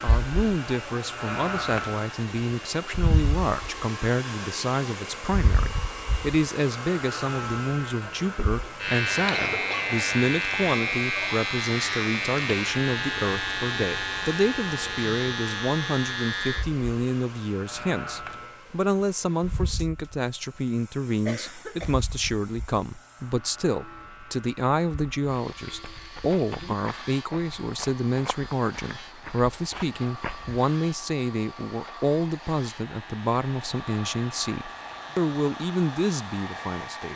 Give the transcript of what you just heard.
Our Moon differs from other satellites in being exceptionally large compared with the size of its primary. It is as big as some of the moons of Jupiter and Saturn. This minute quantity represents the retardation of the Earth per day. The date of this period is 150 million of years hence, but unless some unforeseen catastrophe intervenes, it must assuredly come. But still, to the eye of the geologist, all are of aqueous or sedimentary origin. Roughly speaking, one may say they were all deposited at the bottom of some ancient sea. Or will even this be the final stage?